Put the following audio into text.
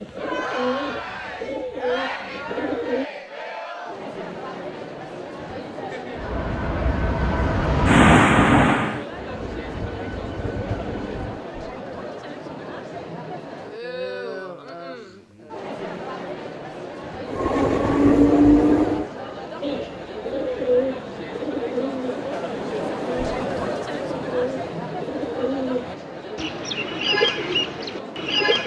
(no speech)